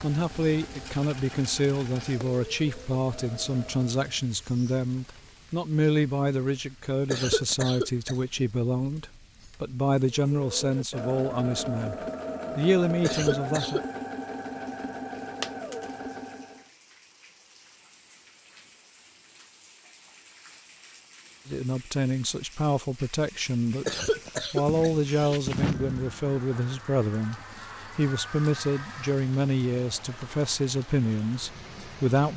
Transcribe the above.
Unhappily, it cannot be concealed that he bore a chief part in some transactions condemned, not merely by the rigid code of the society to which he belonged, but by the general sense of all honest men. The yearly meetings of that... in obtaining such powerful protection that, while all the jails of England were filled with his brethren, he was permitted during many years to profess his opinions without